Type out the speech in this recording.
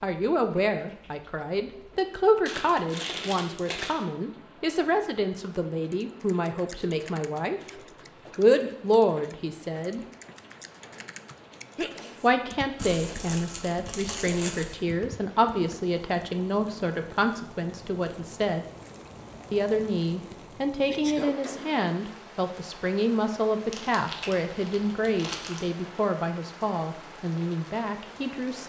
"Are you aware," I cried, "that Clover Cottage, Wandsworth Common, is the residence of the lady whom I hope to make my wife?" "Good Lord!" he said. "Why can't they?" Anna said, restraining her tears, and obviously attaching no sort of consequence to what he said. The other knee, and taking it in his hand, felt the springy muscle of the calf where it had been grazed the day before by his fall, and leaning back, he drew